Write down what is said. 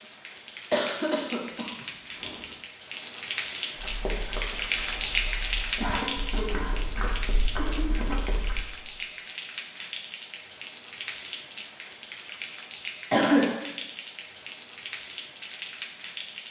(no speech)